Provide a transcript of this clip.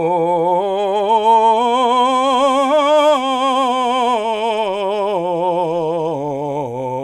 (no speech)